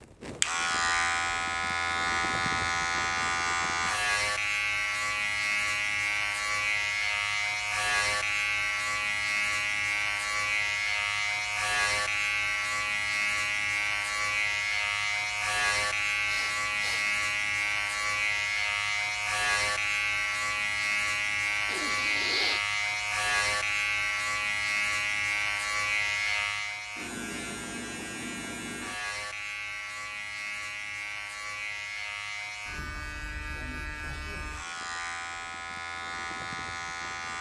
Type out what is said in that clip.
(no speech)